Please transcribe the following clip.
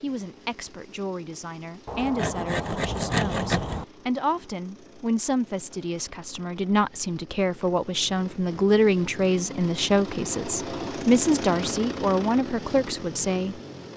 He was an expert jewelry designer and a setter of precious stones, and often, when some fastidious customer did not seem to care for what was shown from the glittering trays in the showcases, Mrs. Darcy or one of her clerks would say,